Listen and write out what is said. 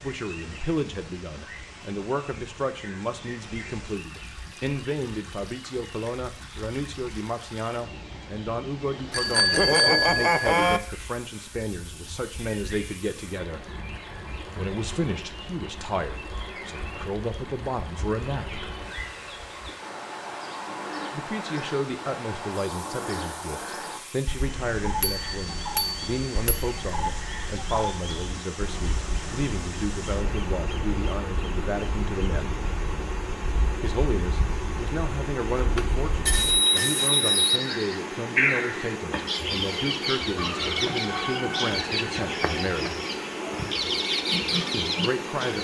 butchery and pillage had begun, and the work of destruction must needs be completed. In vain did Fabrizio Colonna, Ranuccio di Marciano, and Don Ugo di Cardona make head against the French and Spaniards with such men as they could get together. When it was finished, he was tired, so he curled up at the bottom for a nap. Lucrezia showed the utmost delight in accepting his gift. Then she retired into the next room, leaning on the Pope's arm, and followed by the ladies of her suite, leaving the Duke of Valentinois to do the honors of the Vatican to the men. His Holiness was now having a run of good fortune, and he learned on the same day that Piombino was taken, and that Duke Hercules had given the King of France his assent to the marriage. Great cries of